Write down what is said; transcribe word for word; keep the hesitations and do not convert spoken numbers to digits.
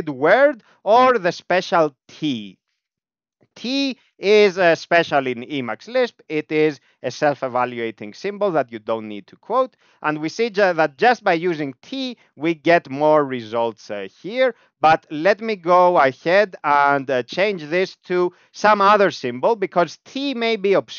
word or the special T. T is uh, special in Emacs Lisp. It is a self-evaluating symbol that you don't need to quote. And we see that just by using T, we get more results uh, here. But let me go ahead and uh, change this to some other symbol, because T may be obscure.